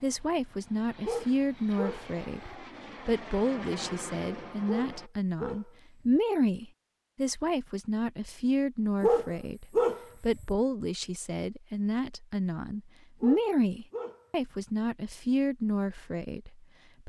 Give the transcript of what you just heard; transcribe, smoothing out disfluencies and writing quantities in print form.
His wife was not afeard nor afraid, but boldly she said, and that anon, Mary! His wife was not afeard nor afraid, but boldly she said, and that anon, Mary! His wife was not afeard nor afraid,